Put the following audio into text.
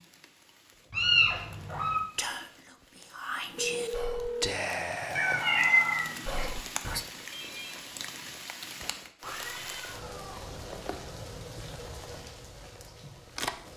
Don't look behind you. Dare.